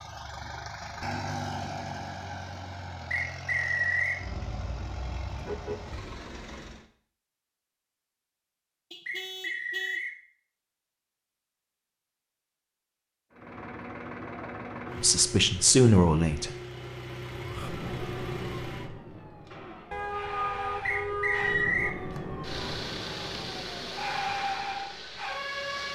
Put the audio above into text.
Suspicion sooner or later.